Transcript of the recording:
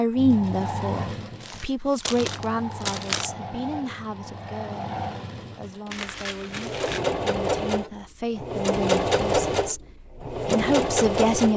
Irene, therefore, people's great-grandfathers had been in the habit of going, as long as they were youthful and retained their faith in winning horses, in hopes of getting